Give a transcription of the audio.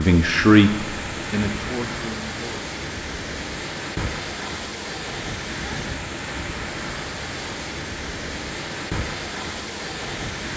moving shriek in a torturing voice.